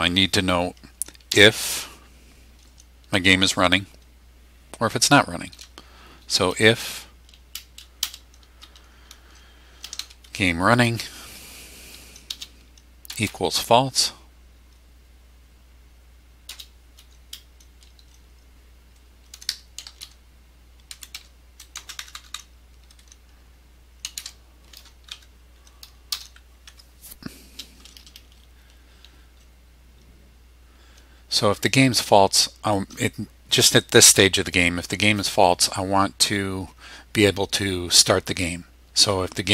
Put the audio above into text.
I need to know if my game is running or if it's not running. So if game running equals false, so if the game's false, just at this stage of the game, if the game is false, I want to be able to start the game. So if the game